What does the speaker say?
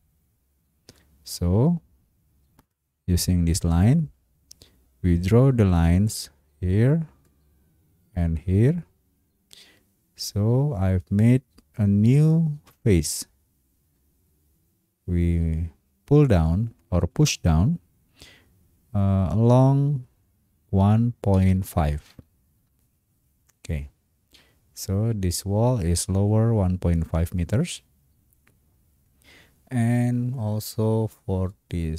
So using this line, we draw the lines here and here. So I've made a new face. We pull down or push down along 1.5. Okay, so this wall is lower 1.5 meters. And also for this